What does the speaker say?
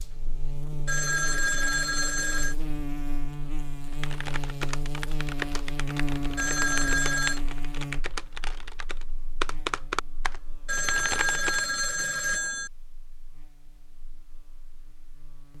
(no speech)